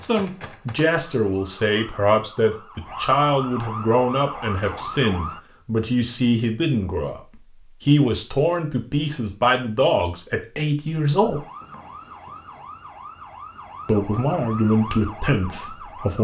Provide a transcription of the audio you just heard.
Some jester will say, perhaps, that the child would have grown up and have sinned, but you see he didn't grow up. He was torn to pieces by the dogs at 8 years old. So with my argument to a tenth